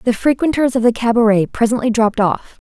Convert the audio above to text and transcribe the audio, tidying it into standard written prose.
The frequenters of the cabaret presently dropped off.